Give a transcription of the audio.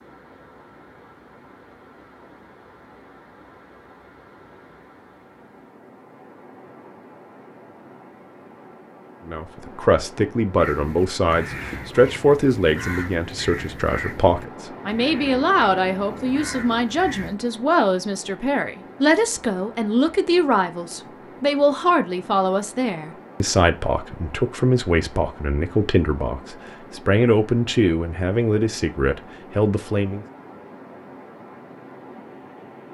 Mouth with a crust thickly buttered on both sides, stretched forth his legs and began to search his trouser pockets. I may be allowed, I hope, the use of my judgment as well as Mr. Perry. Let us go and look at the arrivals. They will hardly follow us there. His side pocket and took from his waist pocket a nickel tinderbox, sprang it open too, and having lit his cigarette, held the flaming